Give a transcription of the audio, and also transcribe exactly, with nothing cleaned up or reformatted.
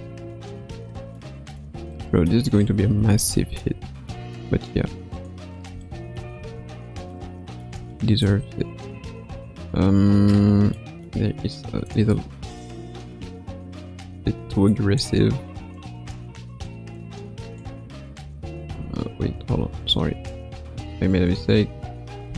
Bro, this is going to be a massive hit. But yeah. Deserves it. Um, there is a little bit too aggressive. Uh, wait, hold on, sorry. I made a mistake.